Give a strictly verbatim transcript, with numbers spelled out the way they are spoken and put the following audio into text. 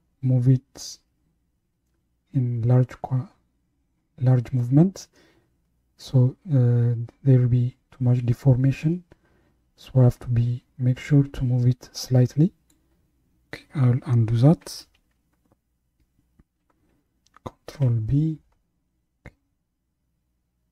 move it in large large movements, so uh, there will be too much deformation, so I have to be make sure to move it slightly. Okay, I'll undo that. Control B.